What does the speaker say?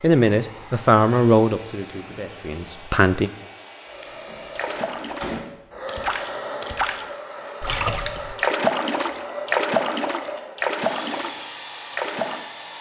In a minute, the farmer rode up to the two pedestrians, panting.